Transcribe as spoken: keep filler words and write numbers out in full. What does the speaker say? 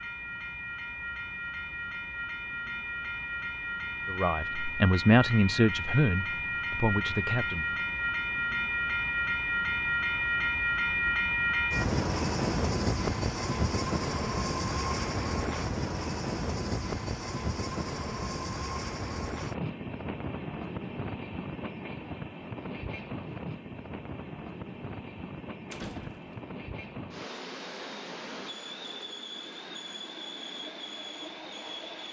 arrived and was mounting in search of Hearn, upon which the captain